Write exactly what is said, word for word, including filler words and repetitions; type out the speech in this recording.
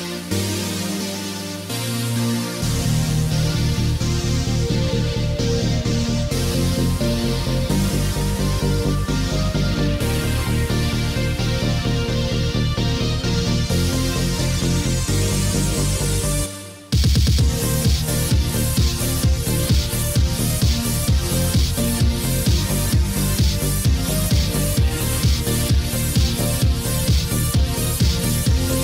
(no speech)